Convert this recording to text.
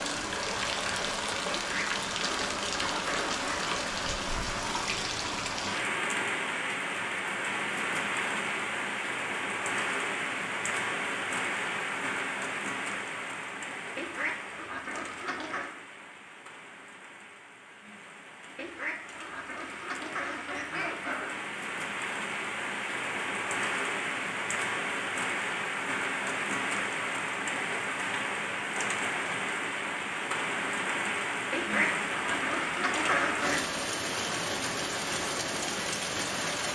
(no speech)